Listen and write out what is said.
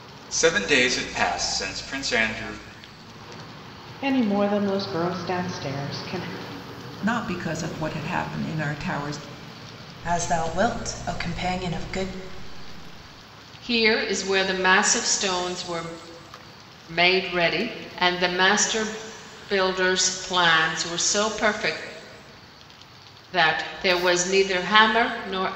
7 days had passed since Prince Andrew... Any more than those girls downstairs can... Not because of what had happened in our towers. As thou wilt, O companion of good... Here is where the massive stones were made ready, and the master builder's plans were so perfect that there was neither hammer nor